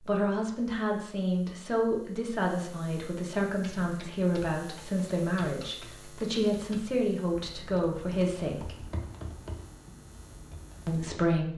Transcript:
But her husband had seemed so dissatisfied with the circumstances hereabout since their marriage that she had sincerely hoped to go for his sake. In the spring,